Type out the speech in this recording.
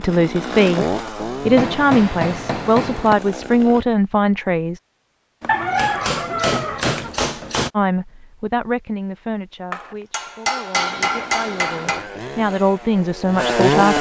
to lose his fee. It is a charming place, well supplied with spring water and fine trees. Without reckoning the furniture, which, although old, is yet valuable, now that old things are so much sought after.